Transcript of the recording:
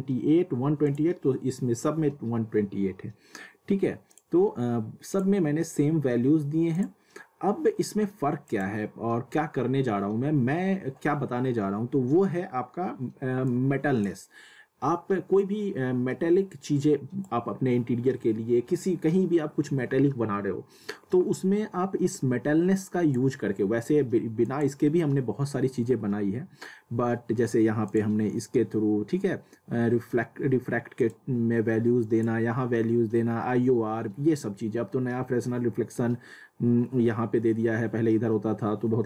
128, तो इसमें सब में 128 है, ठीक है। तो सब में मैंने सेम वैल्यूज़ दिए हैं। अब इसमें फ़र्क क्या है और क्या करने जा रहा हूँ मैं क्या बताने जा रहा हूँ, तो वो है आपका मेटलनेस। आप कोई भी मेटेलिक चीज़ें आप अपने इंटीरियर के लिए कहीं भी आप कुछ मेटेलिक बना रहे हो, तो उसमें आप इस मेटलनेस का यूज करके, वैसे बिना इसके भी हमने बहुत सारी चीज़ें बनाई है, बट जैसे यहाँ पे हमने इसके थ्रू, ठीक है, रिफ्रैक्ट के में वैल्यूज़ देना, यहाँ वैल्यूज़ देना, IOR, ये सब चीज़ें। अब तो नया फ्रेस्नेल रिफ्लेक्शन यहाँ पे दे दिया है, पहले इधर होता था तो बहुत